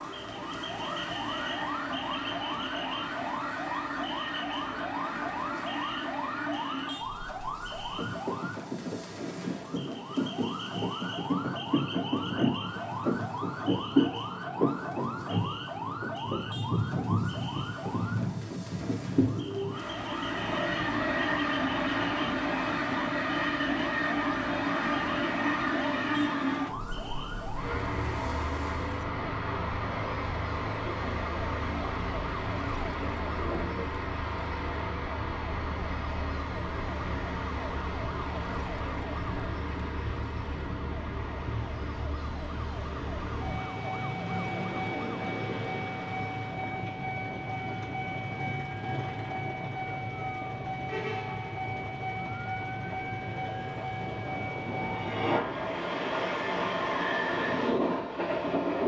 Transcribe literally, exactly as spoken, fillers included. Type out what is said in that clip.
(no speech)